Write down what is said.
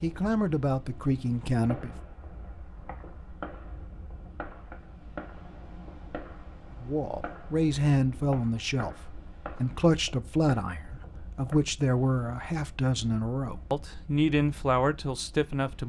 He clambered about the creaking canopy. Wall. Ray's hand fell on the shelf and clutched a flat iron, of which there were a half-dozen in a row. Knead in flour till stiff enough to